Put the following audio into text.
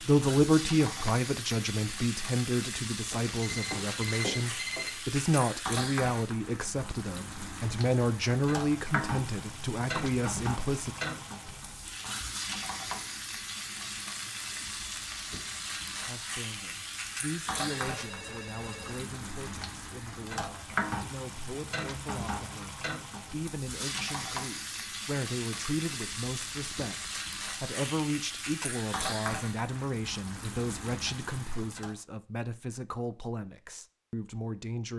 Though the liberty of private judgment be tendered to the disciples of the Reformation, it is not, in reality, accepted of, and men are generally contented to acquiesce implicitly. These theologians were now of great importance in the world. No poet or philosopher, even in ancient Greece, where they were treated with most respect, had ever reached equal applause and admiration with those wretched composers of metaphysical polemics, proved more dangerous